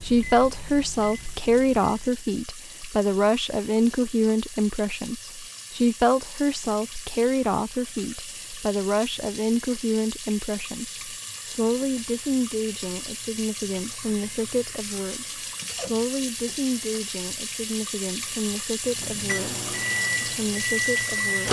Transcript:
She felt herself carried off her feet by the rush of incoherent impressions. She felt herself carried off her feet by the rush of incoherent impressions, slowly disengaging its significance from the thicket of words, slowly disengaging its significance from the thicket of words, from the thicket of words.